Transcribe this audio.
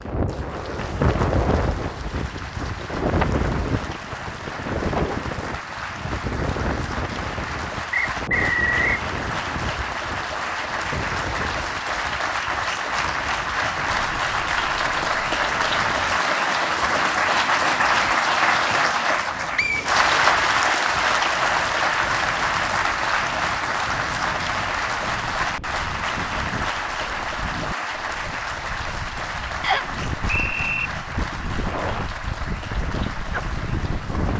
(no speech)